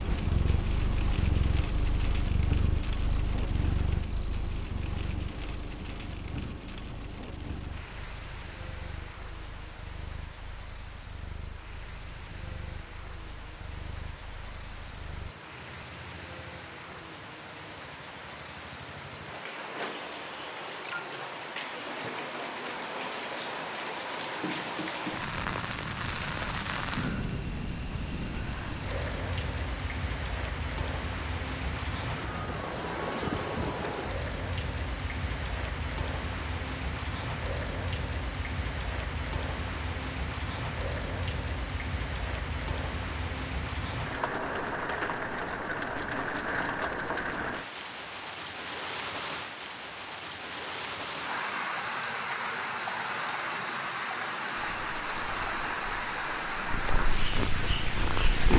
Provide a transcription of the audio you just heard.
(no speech)